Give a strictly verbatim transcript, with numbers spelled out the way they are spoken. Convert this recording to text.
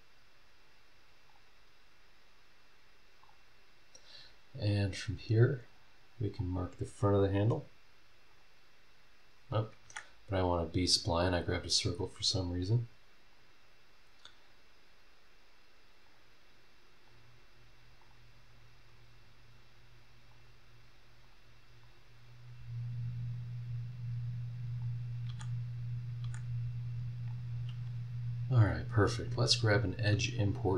And from here, we can mark the front of the handle. Oh, but I want a B-spline. I grabbed a circle for some reason. All right, perfect. Let's grab an edge import